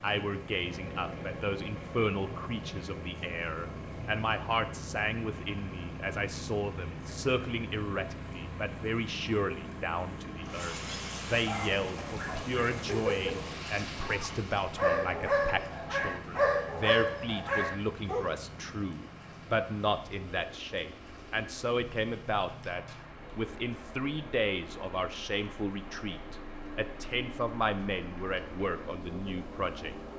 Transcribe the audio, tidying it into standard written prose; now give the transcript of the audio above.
I were gazing up at those infernal creatures of the air, and my heart sang within me as I saw them circling erratically but very surely down to the earth. They yelled for pure joy and pressed about me like a pack of children. Their fleet was looking for us, true, but not in that shape. And so it came about that, within 3 days of our shameful retreat, 1/10 of my men were at work on the new project.